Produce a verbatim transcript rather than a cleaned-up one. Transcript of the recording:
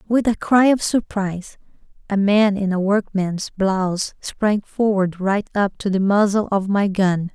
With a cry of surprise, a man in a workman's blouse sprang forward right up to the muzzle of my gun.